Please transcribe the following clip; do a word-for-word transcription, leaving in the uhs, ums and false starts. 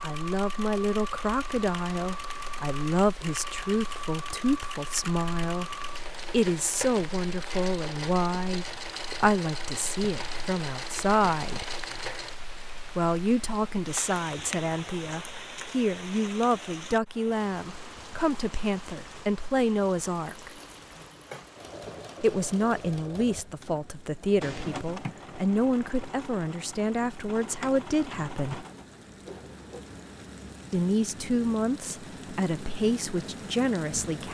I love my little crocodile. I love his truthful, toothful smile. It is so wonderful and wide. I like to see it from outside. Well, you talk and decide, said Anthea. Here, you lovely ducky lamb, come to Panther and play Noah's Ark. It was not in the least the fault of the theater people, and no one could ever understand afterwards how it did happen. In these two months, at a pace which generously